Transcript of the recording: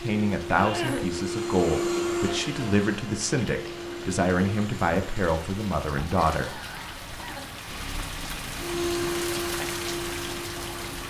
containing 1,000 pieces of gold, which she delivered to the syndic, desiring him to buy apparel for the mother and daughter.